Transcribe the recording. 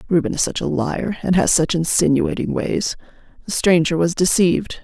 Reuben is such a liar and has such insinuating ways. The stranger was deceived,